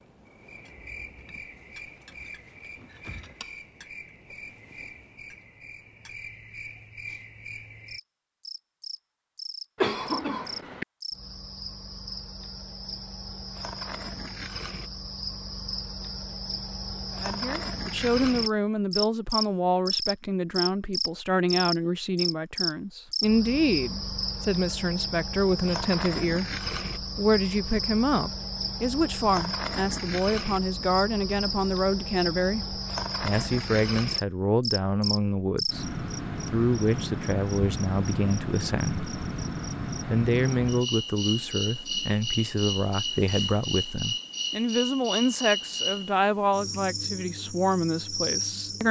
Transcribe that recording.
It showed him the room and the bills upon the wall respecting the drowned people starting out and receding by turns. "Indeed," said Mr. Inspector with an attentive ear. "Where did you pick him up?" "Ipswich Farm," asked the boy, upon his guard and again upon the road to Canterbury. Massy fragments had rolled down among the woods, through which the travellers now began to ascend. Then they mingled with the loose earth and pieces of rock they had brought with them. Invisible insects of diabolical activity swarm in this place.